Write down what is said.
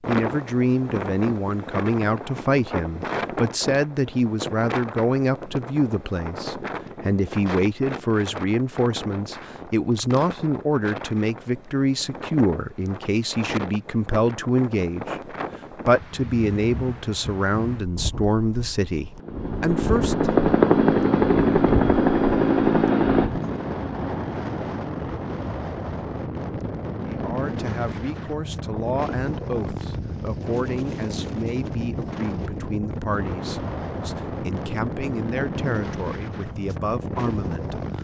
He never dreamed of any one coming out to fight him, but said that he was rather going up to view the place, and if he waited for his reinforcements it was not in order to make victory secure in case he should be compelled to engage, but to be enabled to surround and storm the city. And first to have recourse to law and oaths, according as may be agreed between the parties, encamping in their territory with the above armament,